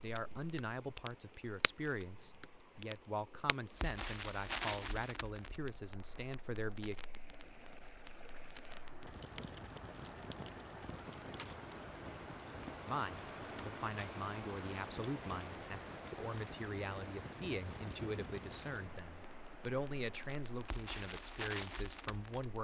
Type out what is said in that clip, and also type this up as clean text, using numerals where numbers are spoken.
They are undeniable parts of pure experience, yet while common sense and what I call radical empiricism stand for there be mind, the finite mind or the absolute mind, has or materiality of being intuitively discerned then, but only a translocation of experiences from one world